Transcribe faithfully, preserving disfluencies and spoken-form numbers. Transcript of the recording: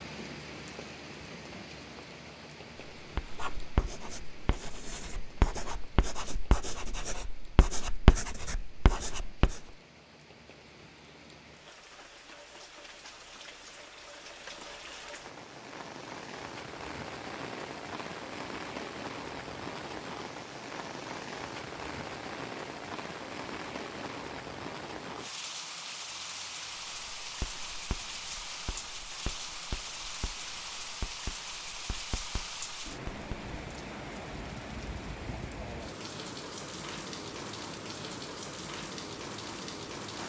(no speech)